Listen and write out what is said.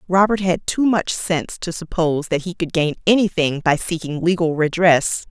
Robert had too much sense to suppose that he could gain anything by seeking legal redress